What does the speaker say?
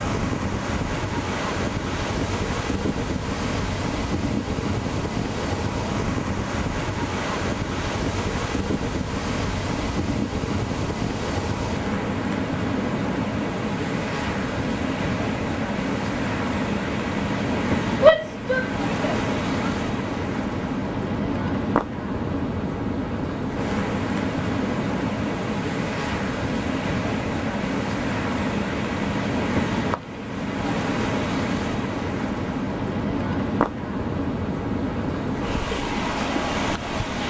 (no speech)